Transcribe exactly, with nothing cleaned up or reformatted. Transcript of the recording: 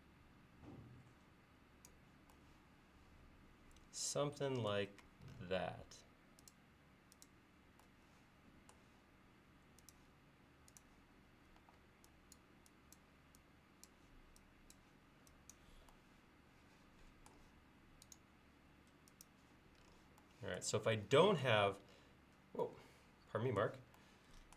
Something like that. All right, so if I don't have, whoa, pardon me, Mark.